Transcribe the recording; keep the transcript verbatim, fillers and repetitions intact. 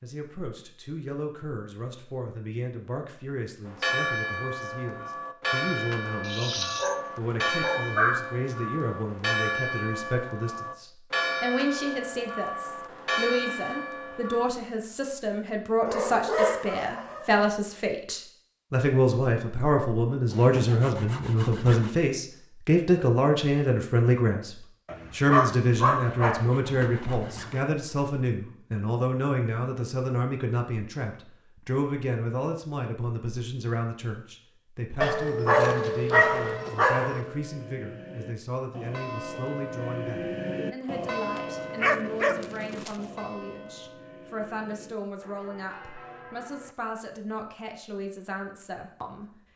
As he approached, two yellow curs rushed forth and began to bark furiously, snapping at the horse's heels. The usual mountain welcome, but when a kick from the horse grazed the ear of one of them, they kept at a respectful distance. And when she had said this, Louisa, the daughter his system had brought to such despair, fell at his feet. Leffingwell's wife, a powerful woman as large as her husband, and with a pleasant face, gave Dick a large hand and a friendly grasp. Sherman's division, after its momentary repulse, gathered itself anew, and although knowing now that the Southern army could not be entrapped, drove again with all its might upon the positions around the church. They passed over the dead of the day before, and gathered increasing vigor as they saw that the enemy was slowly drawing back. In her delight, and at the noise of rain upon the foliage, for a thunderstorm was rolling up, Missus Sparsit did not catch Louisa's answer.